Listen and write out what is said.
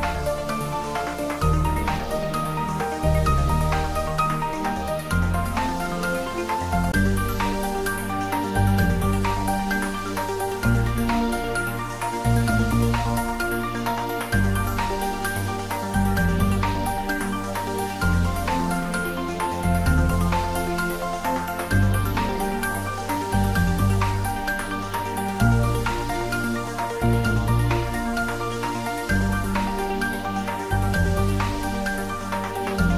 (no speech)